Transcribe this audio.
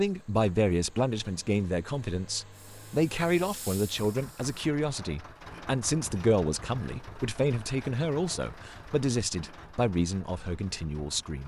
By various blandishments gained their confidence. They carried off one of the children as a curiosity, and since the girl was comely, would fain have taken her also, but desisted by reason of her continual screams.